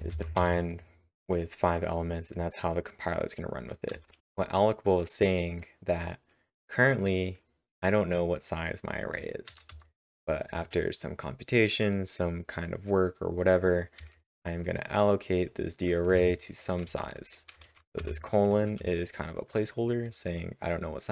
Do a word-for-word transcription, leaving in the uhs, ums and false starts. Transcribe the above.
is defined with five elements, and that's how the compiler is going to run with it. What allocable is saying that currently I don't know what size my array is, but after some computation, some kind of work or whatever, I'm going to allocate this D array to some size. So this colon is kind of a placeholder saying I don't know what size